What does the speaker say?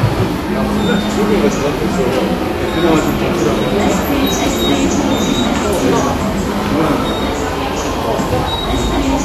(no speech)